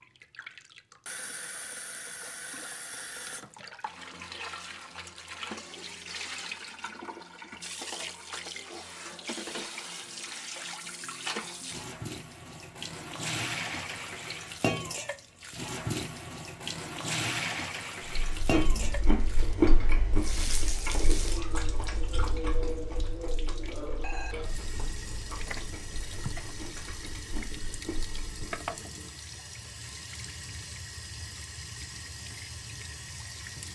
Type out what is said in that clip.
(no speech)